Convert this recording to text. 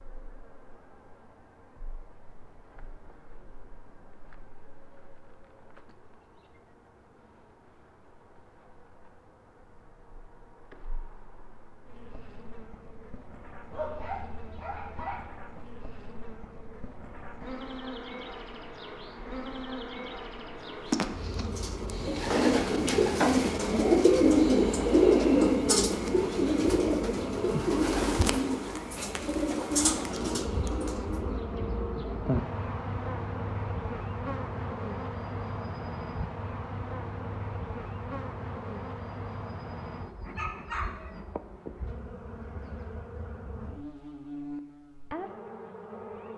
(no speech)